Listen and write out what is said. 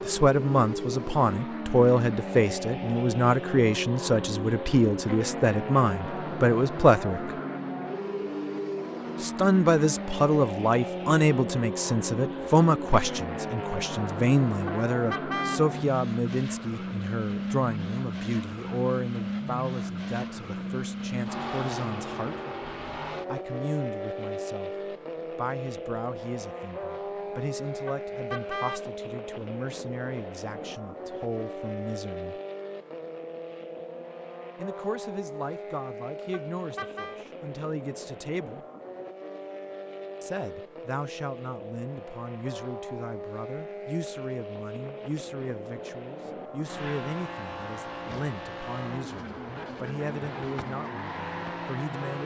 The sweat of months was upon it, toil had defaced it, and it was not a creation such as would appeal to the aesthetic mind, but it was plethoric. Stunned by this puddle of life, unable to make sense of it, Foma questions, and questions vainly, whether of Sofia Medynsky in her drawing-room of beauty, or in the foulest depths of the first-chance courtesan's heart. I communed with myself. By his brow he is a thinker, but his intellect had been prostituted to a mercenary exaction of toll from misery. In the course of his life, godlike, he ignores the flesh, until he gets to table. Said, thou shalt not lend upon usury to thy brother, usury of money, usury of victuals, usury of anything that is lent upon usury. But he evidently was not lending, for he demanded